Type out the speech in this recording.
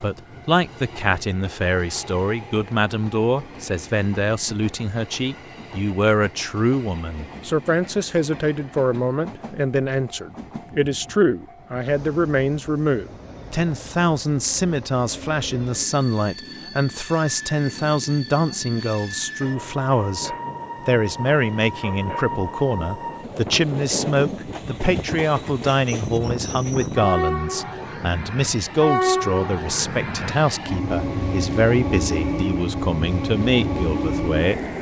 But, like the cat in the fairy story, good Madame Dor, says Vendale, saluting her cheek, you were a true woman. Sir Francis hesitated for a moment, and then answered, It is true, I had the remains removed. 10,000 scimitars flash in the sunlight, and thrice 10,000 dancing gulls strew flowers. There is merry-making in Cripple Corner. The chimneys smoke, the patriarchal dining hall is hung with garlands, and Mrs. Goldstraw, the respected housekeeper, is very busy. He was coming to me, Gilverthwaite.